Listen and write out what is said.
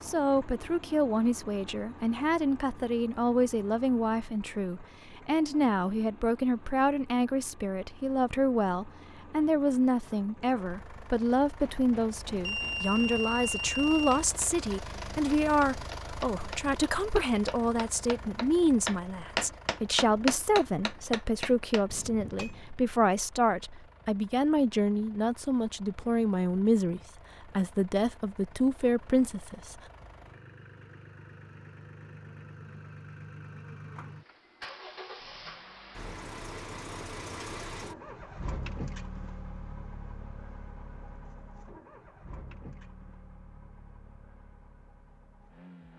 So Petruchio won his wager, and had in Catherine always a loving wife and true, and now he had broken her proud and angry spirit, he loved her well, and there was nothing, ever, but love between those two. Yonder lies a true lost city, and we are... Oh, try to comprehend all that statement means, my lads. It shall be so then, said Petruchio obstinately. Before I start, I began my journey not so much deploring my own miseries, as the death of the two fair princesses.